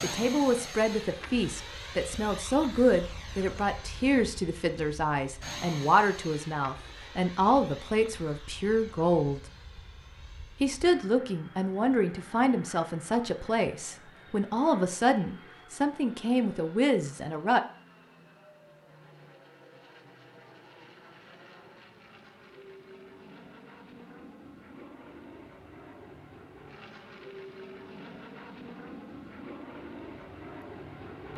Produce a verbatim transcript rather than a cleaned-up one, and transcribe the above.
The table was spread with a feast that smelled so good that it brought tears to the fiddler's eyes and water to his mouth, and all the plates were of pure gold. He stood looking and wondering to find himself in such a place, when all of a sudden something came with a whiz and a rut.